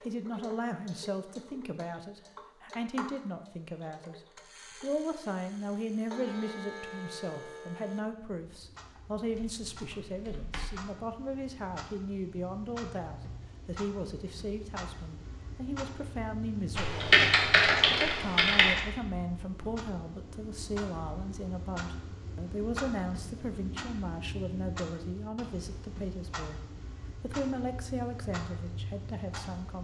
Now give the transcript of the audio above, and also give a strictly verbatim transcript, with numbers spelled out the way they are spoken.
He did not allow himself to think about it, and he did not think about it. But all the same, though he never admitted it to himself and had no proofs, not even suspicious evidence, in the bottom of his heart he knew beyond all doubt that he was a deceived husband, and he was profoundly miserable. At that time I went with a man from Port Albert to the Seal Islands in a boat. There was announced the Provincial Marshal of Nobility on a visit to Petersburg, with whom Alexey Alexandrovich had to have some conversation.